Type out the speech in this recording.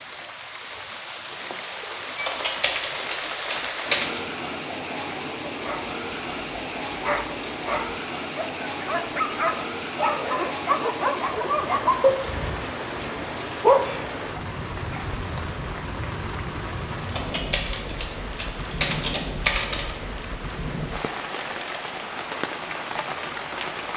(no speech)